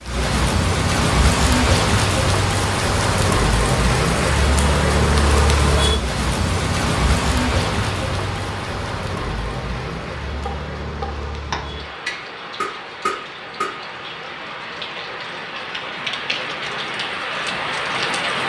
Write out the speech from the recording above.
(no speech)